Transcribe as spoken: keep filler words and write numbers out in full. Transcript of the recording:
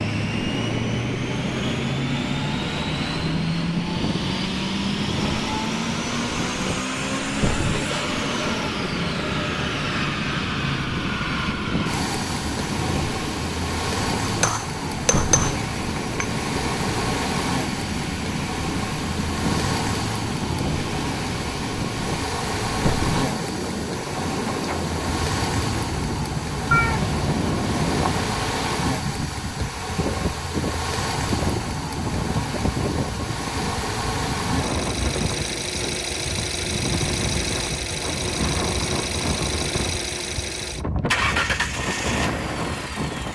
(no speech)